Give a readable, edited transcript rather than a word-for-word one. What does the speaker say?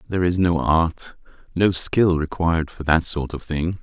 There is no art, no skill required for that sort of thing.